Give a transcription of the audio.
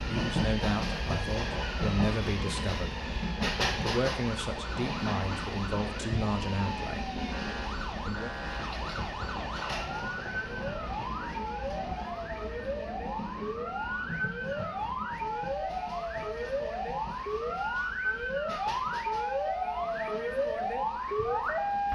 Once no doubt, I thought, will never be discovered. The working of such deep minds would involve too large an outlay.